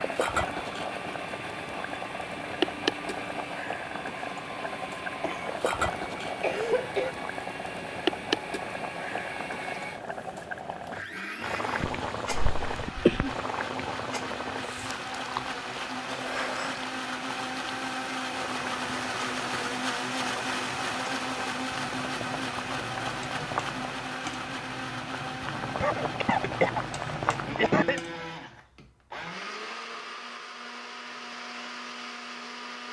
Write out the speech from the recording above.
(no speech)